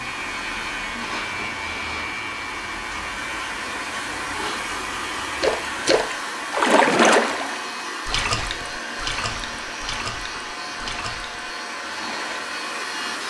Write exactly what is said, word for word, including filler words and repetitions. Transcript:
(no speech)